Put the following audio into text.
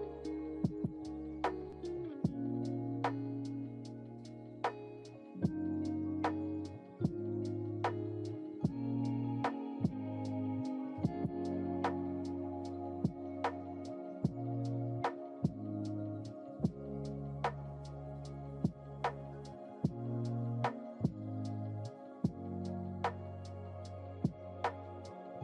(no speech)